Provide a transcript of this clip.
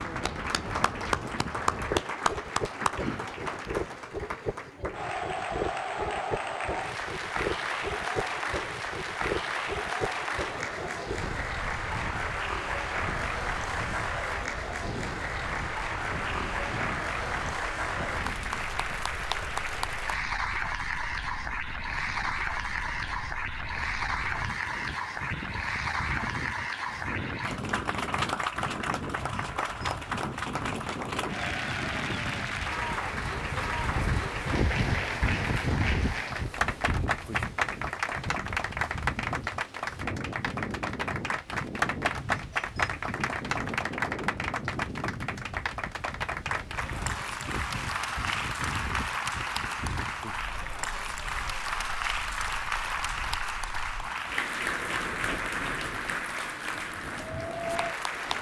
(no speech)